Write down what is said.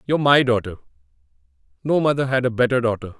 You're my daughter. No mother had a better daughter.